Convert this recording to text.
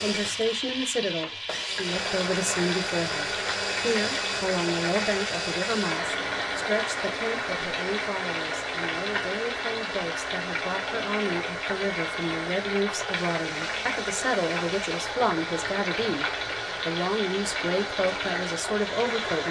From her station in the citadel, she looked over the scene before her. Here, along the low bank of the River Moss, stretched the camp of her own followers, and there were daily full of boats that had brought her army up the river from the red roofs of Rotterdam. Back of the settle over which it was flung, his gabardine, the long, loose gray cloak that was a sort of overcoat